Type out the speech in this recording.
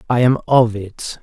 I am Ovid.